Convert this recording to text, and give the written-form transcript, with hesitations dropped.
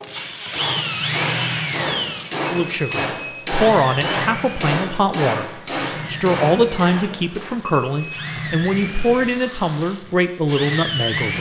loaf sugar. Pour on it half a pint of hot water. Stir all the time to keep it from curdling, and when you pour it in a tumbler, grate a little nutmeg over it.